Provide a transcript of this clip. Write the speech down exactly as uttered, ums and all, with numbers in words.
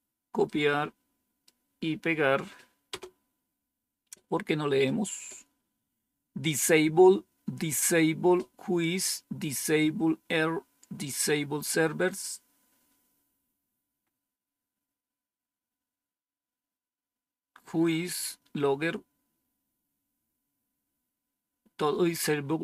copiar y pegar, porque no leemos. Disable, disable quiz, disable error, disable servers. Quiz logger. Todo disable